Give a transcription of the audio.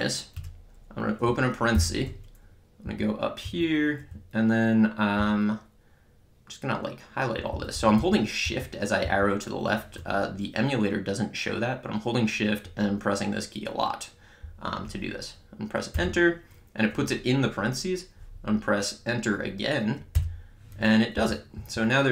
I'm going to open a parenthesis. I'm going to go up here, and then I'm just going to like highlight all this. So I'm holding Shift as I arrow to the left. The emulator doesn't show that, but I'm holding Shift and then pressing this key a lot to do this. I'm going to press Enter, and it puts it in the parentheses. I'm going to press Enter again, and it does it. So now